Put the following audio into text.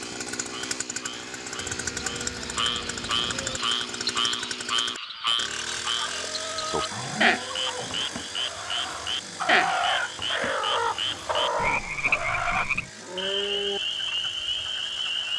(no speech)